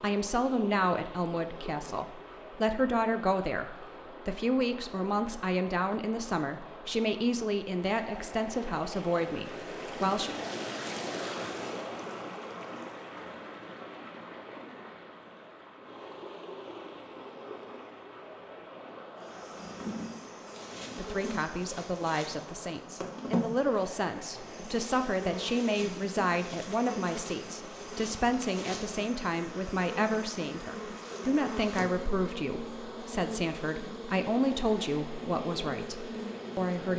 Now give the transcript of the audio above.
I am seldom now at Elmwood Castle. Let her daughter go there. The few weeks or months I am down in the summer, she may easily in that extensive house avoid me, while she the 3 copies of the Lives of the Saints, in the literal sense, to suffer that she may reside at one of my seats, dispensing at the same time with my ever seeing her. Do not think I reproved you, said Sandford, I only told you what was right. Or I heard